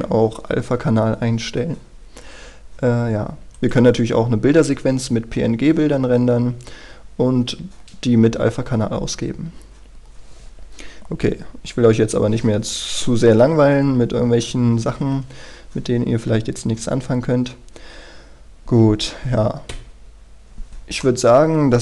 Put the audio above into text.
auch Alpha-Kanal einstellen. Ja. Wir können natürlich auch eine Bildersequenz mit PNG-Bildern rendern und die mit Alpha-Kanal ausgeben. Okay, ich will euch jetzt aber nicht mehr zu sehr langweilen mit irgendwelchen Sachen, mit denen ihr vielleicht jetzt nichts anfangen könnt. Gut, ja. Ich würde sagen,